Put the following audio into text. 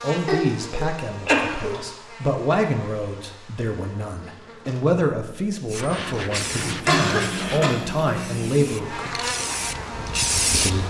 Of these, pack animals could pass, but wagon roads there were none. And whether a feasible route for one could be found, only time and labor